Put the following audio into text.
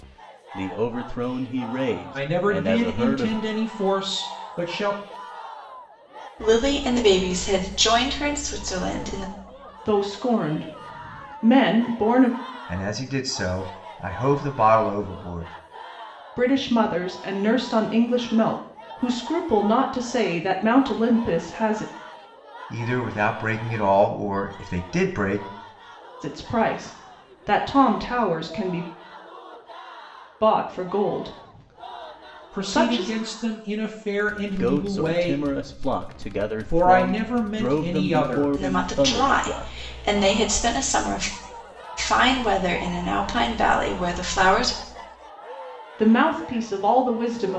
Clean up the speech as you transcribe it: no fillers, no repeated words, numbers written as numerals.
The overthrown he raised. I never did intend any force, but shall... Lily and the babies had joined her in Switzerland though scorned. Men born of... And as he did so, I hove the bottle overboard. British mothers and nursed on English milk, who scruple not to say that Mount Olympus has it. Either without breaking it all, or, if they did break, its price, that Tom Towers can be bought for gold. Proceed against them in a fair and legal way. Timorous flock together, for I never meant any other. In the month of July, and they had spent a summer of fine weather in an alpine valley where the flowers... The mouthpiece of all the wisdom of